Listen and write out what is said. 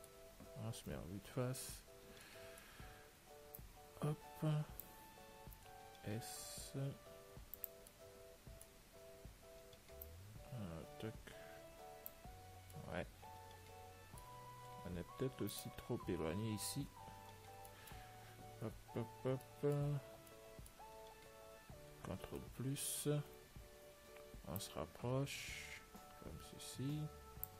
On se met en vue de face. Hop. S. Toc. Ouais. On est peut-être aussi trop éloigné ici. Hop, hop, hop. CTRL plus. On se rapproche. Comme ceci.